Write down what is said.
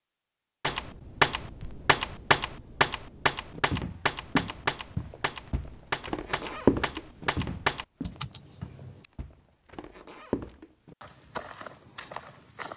(no speech)